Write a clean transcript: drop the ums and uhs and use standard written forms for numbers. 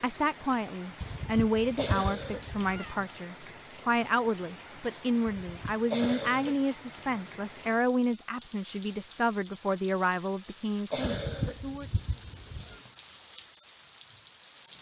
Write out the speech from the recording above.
I sat quietly and awaited the hour fixed for my departure. Quiet outwardly, but inwardly I was in an agony of suspense lest Arowena's absence should be discovered before the arrival of the king and queen, who were